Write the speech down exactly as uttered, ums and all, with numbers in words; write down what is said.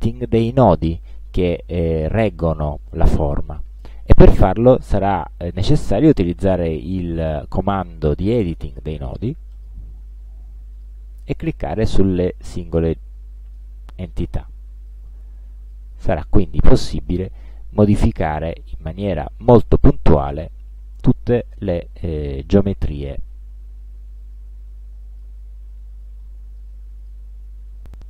setting dei nodi che eh, reggono la forma, e per farlo sarà eh, necessario utilizzare il comando di editing dei nodi e cliccare sulle singole entità. Sarà quindi possibile modificare in maniera molto puntuale tutte le eh, geometrie.